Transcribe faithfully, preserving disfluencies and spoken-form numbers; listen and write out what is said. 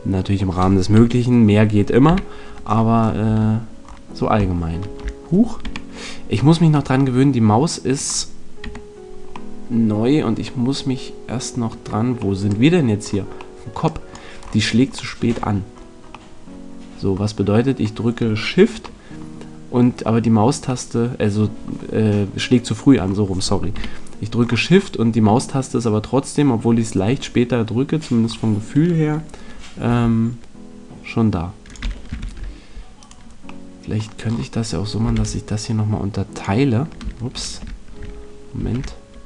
Natürlich im Rahmen des Möglichen. Mehr geht immer, aber äh, so allgemein. Huch. Ich muss mich noch dran gewöhnen, die Maus ist neu und ich muss mich erst noch dran... Wo sind wir denn jetzt hier? Im Kopf. Die schlägt zu spät an. So, was bedeutet, ich drücke Shift und aber die Maustaste, also äh, schlägt zu früh an, so rum, sorry. Ich drücke Shift und die Maustaste ist aber trotzdem, obwohl ich es leicht später drücke, zumindest vom Gefühl her, ähm, schon da. Vielleicht könnte ich das ja auch so machen, dass ich das hier nochmal unterteile. Ups. Moment.